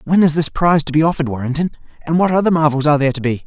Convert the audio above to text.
When is this prize to be offered, Warrington? And what other marvels are there to be?